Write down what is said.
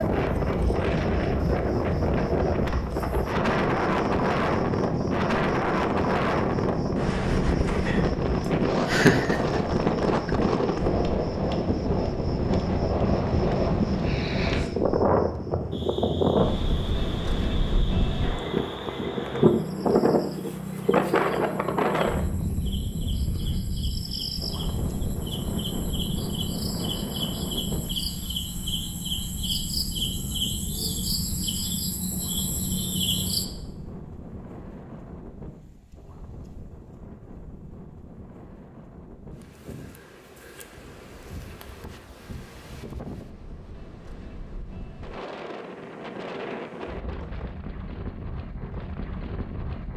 (no speech)